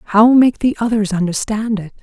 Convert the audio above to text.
How make the others understand it?